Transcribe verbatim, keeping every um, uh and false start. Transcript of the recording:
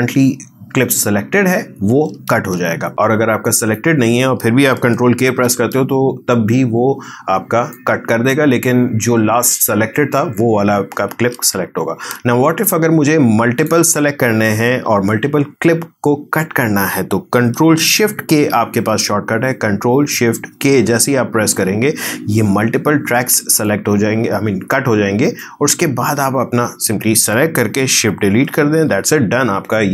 currently clip selected है वो cut हो जाएगा, और अगर आपका सेलेक्टेड नहीं है और फिर भी आप कंट्रोल के प्रेस करते हो तो तब भी वो आपका कट कर देगा, लेकिन जो लास्ट सेलेक्टेड था वो वाला आपका क्लिप सेलेक्ट होगा। ना व्हाट इफ अगर मुझे मल्टीपल सेलेक्ट करने हैं और मल्टीपल क्लिप को कट करना है तो कंट्रोल शिफ्ट के आपके पास शॉर्टकट है, कंट्रोल शिफ्ट के जैसे ही आप प्रेस करेंगे ये मल्टीपल ट्रैक्स सेलेक्ट हो जाएंगे, आई मीन कट हो जाएंगे, और उसके बाद आप अपना सिंपली सेलेक्ट करके शिफ्ट डिलीट कर दें, दैट्स इट, डन। आपका